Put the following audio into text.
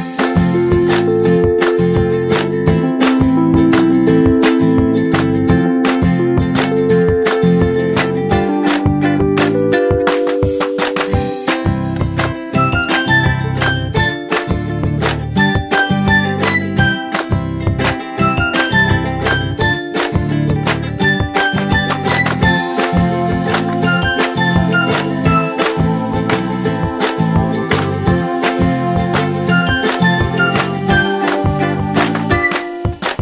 (no speech)